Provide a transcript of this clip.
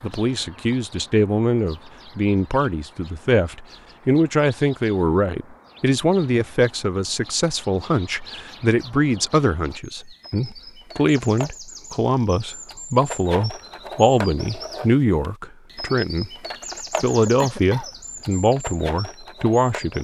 The police accused the stablemen of being parties to the theft, in which I think they were right. It is one of the effects of a successful hunch that it breeds other hunches. Cleveland, Columbus, Buffalo, Albany, New York, Trenton, Philadelphia, and Baltimore to Washington.